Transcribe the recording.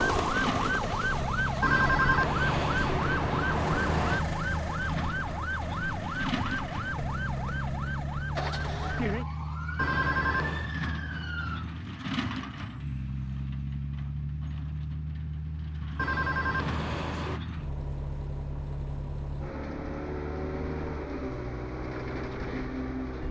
(no speech)